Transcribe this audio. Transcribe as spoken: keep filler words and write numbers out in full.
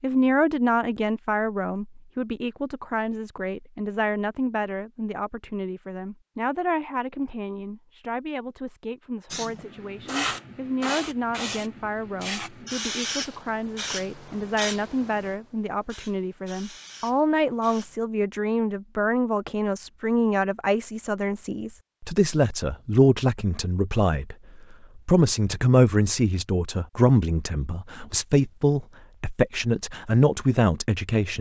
If Nero did not again fire Rome, he would be equal to crimes as great, and desire nothing better than the opportunity for them. Now that I had a companion, should I be able to escape from this horrid situation? If Nero did not again fire Rome, he would be equal to crimes as great, and desire nothing better than the opportunity for them. All night long Silvia dreamed of burning volcanoes springing out of icy southern seas. To this letter Lord Lackington replied, promising to come over and see his daughter. Grumbling temper, was faithful, affectionate, and not without education.